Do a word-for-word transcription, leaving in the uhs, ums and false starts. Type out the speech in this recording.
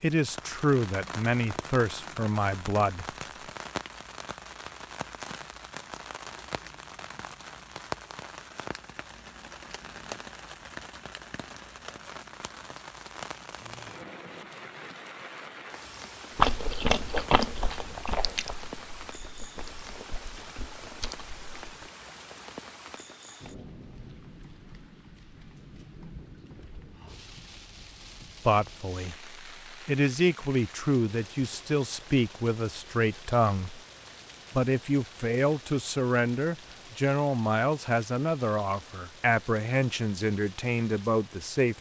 It is true that many thirst for my blood. Thoughtfully. It is equally true that you still speak with a straight tongue. But if you fail to surrender, General Miles has another offer. Apprehensions entertained about the safety